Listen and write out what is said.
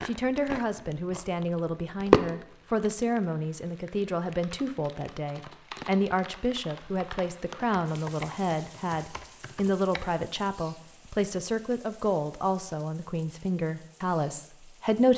She turned to her husband, who was standing a little behind her, for the ceremonies in the cathedral had been twofold that day, and the archbishop, who had placed the crown on the little head, had, in the little private chapel, placed a circlet of gold also on the queen's finger. Alice had noted